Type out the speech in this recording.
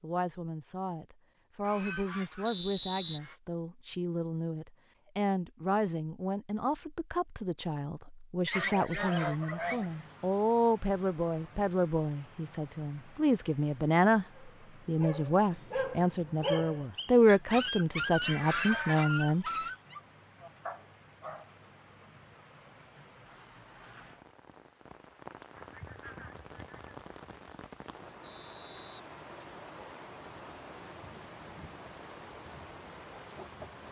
The wise woman saw it, for all her business was with Agnes, though she little knew it, and, rising, went and offered the cup to the child, where she sat with her knitting in the corner. "Oh, peddler boy, he said to him, please give me a banana." The image of wax answered never a word. They were accustomed to such an absence now and then.